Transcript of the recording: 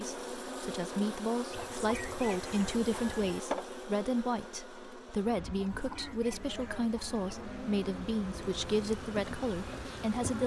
such as meatballs sliced cold in 2 different ways, red and white. The red being cooked with a special kind of sauce made of beans which gives it the red color and has a